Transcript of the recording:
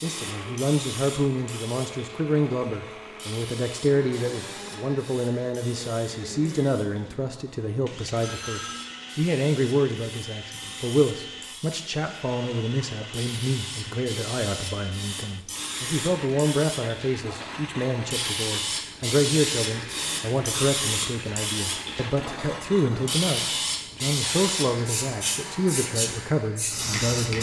Instantly, he lunged his harpoon into the monster's quivering blubber, and with a dexterity that was wonderful in a man of his size, he seized another and thrust it to the hilt beside the first. He had angry words about this accident, for Willis, much chapfallen over the mishap, blamed me and declared that I ought to buy him anything. As we felt the warm breath on our faces, each man checked his oar. And right here, children, I want to correct a mistaken idea. I had but to cut through and take him out. John was so slow with his axe that 2 of the trout were covered and darted away.